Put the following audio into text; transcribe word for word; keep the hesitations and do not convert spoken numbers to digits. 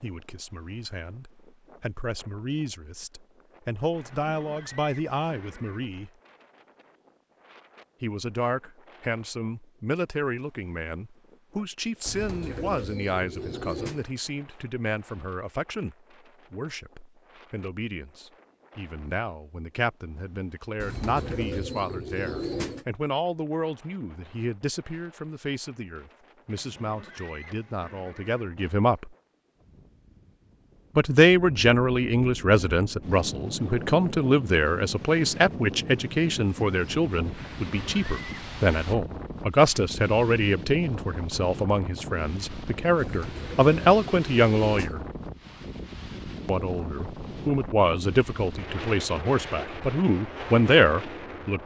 He would kiss Marie's hand, and press Marie's wrist, and hold dialogues by the eye with Marie. He was a dark, handsome, military-looking man, whose chief sin it was in the eyes of his cousin that he seemed to demand from her affection, worship, and obedience, even now when the captain had been declared not to be his father's heir, and when all the world knew that he had disappeared from the face of the earth. Missus Mountjoy did not altogether give him up. But they were generally English residents at Brussels who had come to live there as a place at which education for their children would be cheaper than at home. Augustus had already obtained for himself among his friends the character of an eloquent young lawyer, one older, whom it was a difficulty to place on horseback, but who, when there, looked